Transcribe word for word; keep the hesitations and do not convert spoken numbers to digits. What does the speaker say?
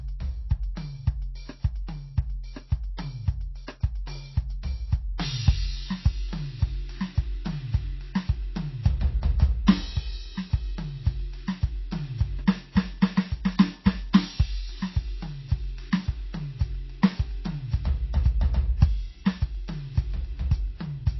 (no speech)